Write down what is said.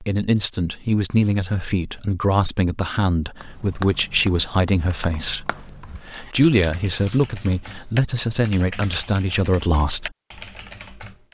In an instant he was kneeling at her feet and grasping at the hand with which she was hiding her face. "Julia," he said, "look at me. Let us at any rate understand each other at last."